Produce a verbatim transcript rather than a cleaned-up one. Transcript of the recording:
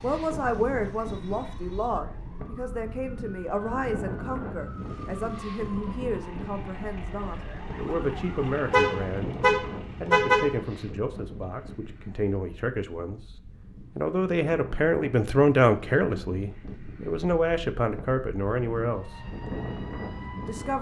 Well was I where it was of lofty laud, because there came to me, Arise and conquer, as unto him who hears and comprehends not. But we're of a cheap American brand, had not been taken from Sir Joseph's box, which contained only Turkish ones, and although they had apparently been thrown down carelessly, there was no ash upon the carpet nor anywhere else. Discover